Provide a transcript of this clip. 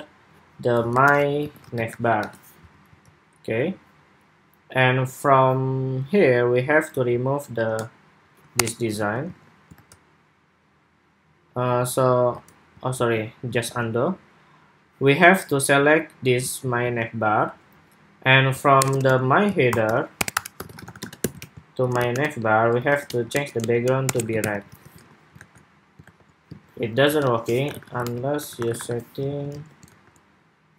the my navbar. Okay, and from here we have to remove this design. Just undo. We have to select this my navbar, and from the my header to my navbar we have to change the background to be red. It doesn't working unless you setting